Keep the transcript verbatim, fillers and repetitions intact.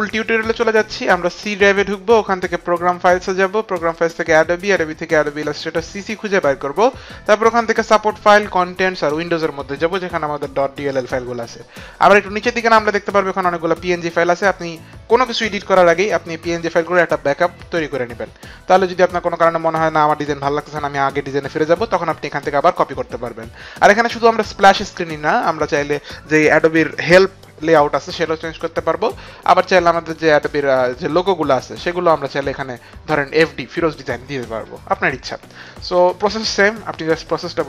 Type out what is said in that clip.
টিউটোরিয়ালে চলে যাচ্ছি। আমরা সি ড্রাইভে ঢুকবো, ওখান থেকে প্রোগ্রাম ফাইলসে যাব, প্রোগ্রাম ফাইলস থেকে অ্যাডোবি, অ্যাডোবি থেকে অ্যাডোবি ইলাস্ট্রেটর সিসি খুঁজে বের করব। তারপর ওখান থেকে সাপোর্ট ফাইল, কন্টেন্টস আর উইন্ডোজের মধ্যে যাব যেখানে আমাদের ডট ডিএলএল ফাইলগুলো আছে। আবার একটু নিচের দিকে আমরা দেখতে পারবো এখানে অনেকগুলো পিএনজি ফাইল আছে। আপনি কোনো কিছু এডিট করার আগেই আপনি পিএনজি ফাইলগুলো একটা ব্যাকআপ তৈরি করে নেবেন। তাহলে যদি আপনার কোনো কারণে মনে হয় না আমার ডিজাইন ভালো লাগতেছে না, আমি আগে ডিজাইনে ফিরে যাব, তখন আপনি এখান থেকে আবার কপি করতে পারবেন। আর এখানে শুধু আমরা স্প্ল্যাশ স্ক্রিনই না, আমরা চাইলে যে অ্যাডোবির হেল্প লেআউট আছে সেটাও চেঞ্জ করতে পারবো। আবার চাইলে আমাদের যে অ্যাডোবির যে লোগোগুলো আছে সেগুলো আমরা চাইলে এখানে ধরেন এফডি ফিরোজ ডিজাইন দিতে পারবো, আপনার ইচ্ছা। সো প্রসেস সেম, আপনি জাস্ট প্রসেসটা